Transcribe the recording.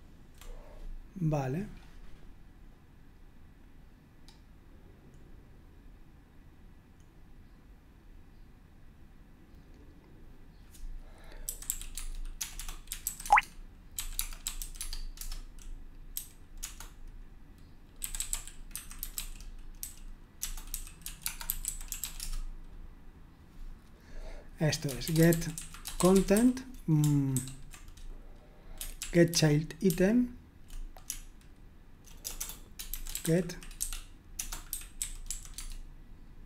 Vale. Esto es get content, get child item, get